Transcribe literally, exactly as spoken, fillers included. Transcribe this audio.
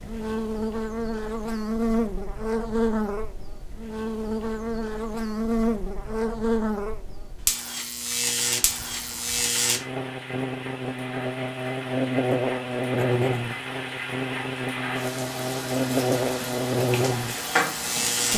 (no speech)